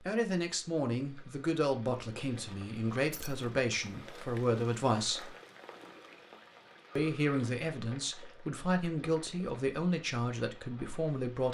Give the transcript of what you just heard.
Early the next morning, the good old butler came to me in great perturbation for a word of advice. Hearing the evidence, would find him guilty of the only charge that could be formally brought